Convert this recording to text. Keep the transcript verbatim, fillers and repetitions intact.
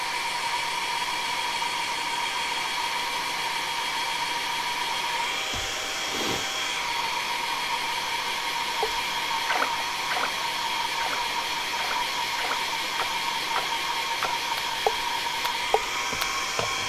(no speech)